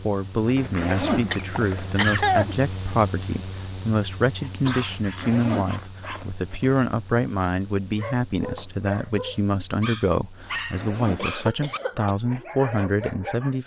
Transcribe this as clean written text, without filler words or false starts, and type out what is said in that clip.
For, believe me, I speak the truth, the most abject poverty, the most wretched condition of human life, with a pure and upright mind, would be happiness to that which you must undergo, as the wife of such 1,475